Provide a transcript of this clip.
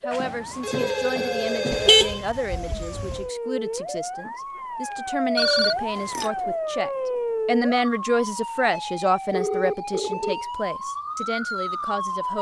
However, since he has joined to the image picturing other images which exclude its existence, this determination to pain is forthwith checked, and the man rejoices afresh as often as the repetition takes place. Incidentally, the causes of hope